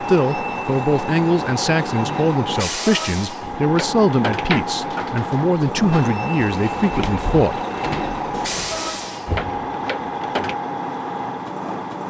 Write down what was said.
Still, though both Angles and Saxons called themselves Christians, they were seldom at peace, and for more than 200 years they frequently fought.